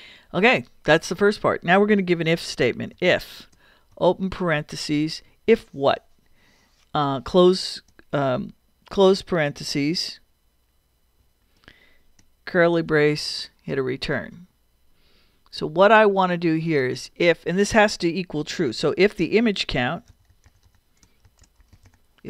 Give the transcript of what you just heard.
Okay, that's the first part. Now we're going to give an if statement. If, open parentheses, if what? Close parentheses, curly brace, hit a return. So what I want to do here is if, and this has to equal true. So if the image count